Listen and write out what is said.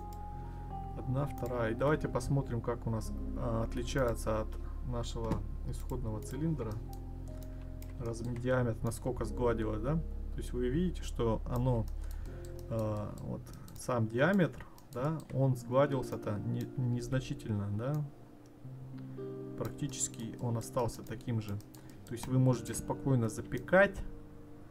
1, 2. И давайте посмотрим, как у нас отличается от нашего исходного цилиндра диаметр, насколько сгладилось, да? То есть вы видите, что оно вот сам диаметр, да, он сгладился-то незначительно, да? Практически он остался таким же. То есть вы можете спокойно запекать